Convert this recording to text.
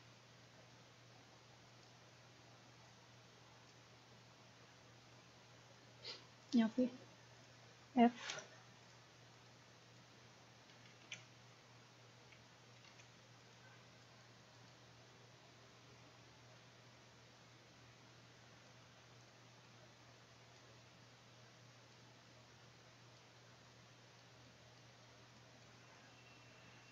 यहाँ पे F